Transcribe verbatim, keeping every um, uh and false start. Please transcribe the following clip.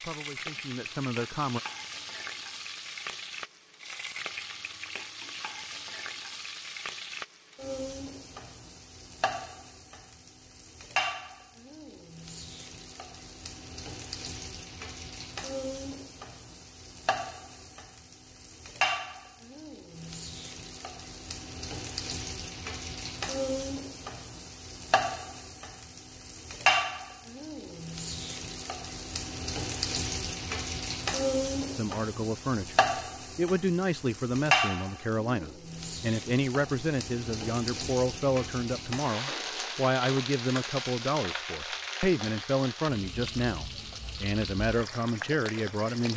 Probably thinking that some of their comrades... some article of furniture. It would do nicely for the mess room on the Carolina, and if any representatives of yonder poor old fellow turned up tomorrow, why, I would give them a couple of dollars for it. Pavement and fell in front of me just now, and as a matter of common charity, I brought him in